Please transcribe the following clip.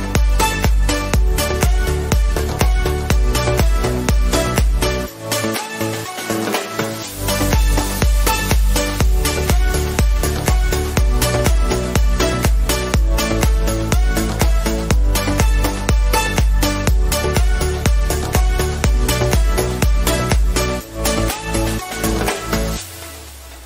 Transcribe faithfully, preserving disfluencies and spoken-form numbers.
(no speech)